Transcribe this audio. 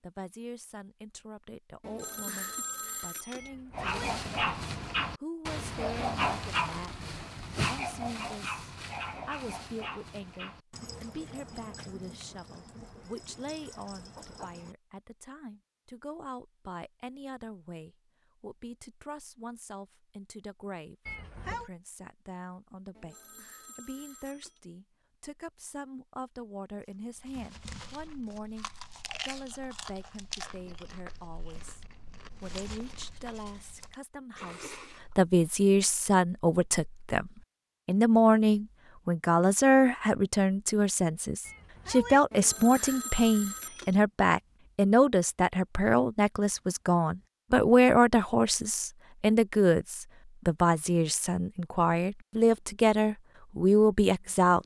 The vizier's son interrupted the old woman by turning to Muhammad, who was staring like a madman. On seeing this, I was filled with anger and beat her back with a shovel, which lay on the fire at the time. To go out by any other way would be to thrust oneself into the grave. The prince sat down on the bank and, being thirsty, took up some of the water in his hand. One morning, Gulizar begged him to stay with her always. When they reached the last custom house, the vizier's son overtook them. In the morning, when Gulizar had returned to her senses, she felt a smarting pain in her back and noticed that her pearl necklace was gone. "But where are the horses and the goods?" the vizier's son inquired. "Live together, we will be exiled